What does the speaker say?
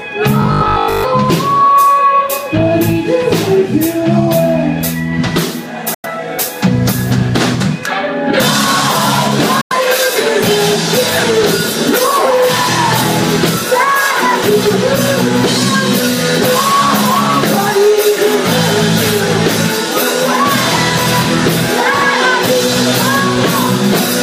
(no speech)